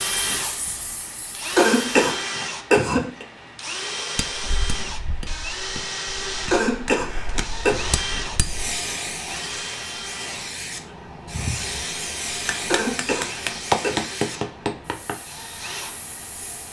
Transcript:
(no speech)